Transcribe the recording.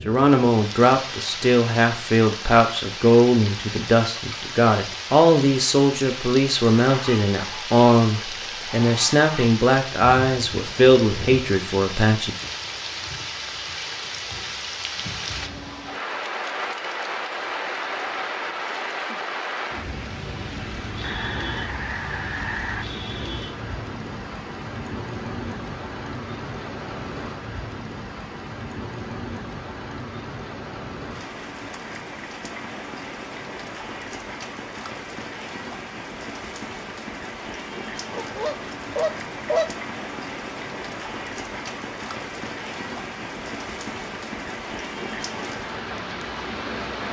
Geronimo dropped the still half-filled pouch of gold into the dust and forgot it. All these soldier police were mounted and armed, and their snapping black eyes were filled with hatred for Apache.